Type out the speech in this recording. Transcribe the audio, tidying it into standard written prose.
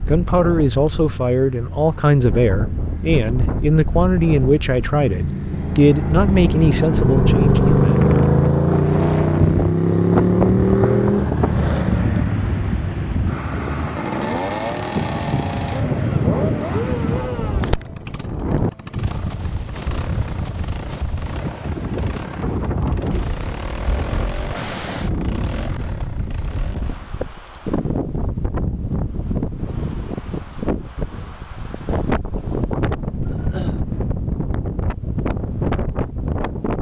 Gunpowder is also fired in all kinds of air, and, in the quantity in which I tried it, did not make any sensible change in matter.